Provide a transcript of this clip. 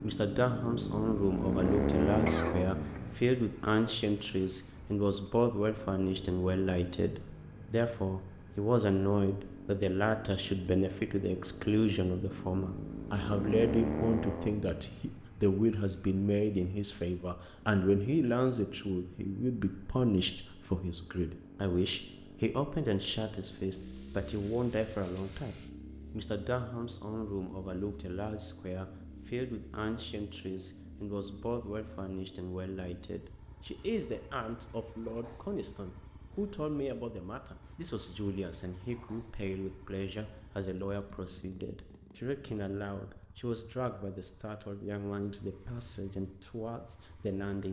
Mr. Durham's own room overlooked a large square filled with ancient trees and was both well-furnished and well-lighted. Therefore, he was annoyed that the latter should benefit to the exclusion of the former. "I have led him on to think that the will has been made in his favor, and when he learns the truth, he will be punished for his greed. I wish." He opened and shut his fist, "but he won't die for a long time." Mr. Durham's own room overlooked a large square filled with ancient trees and was both well-furnished and well-lighted. "She is the aunt of Lord Coniston, who told me about the matter." This was Julius, and he grew pale with pleasure as the lawyer proceeded. Shrieking aloud, she was dragged by the startled young man into the passage and towards the landing.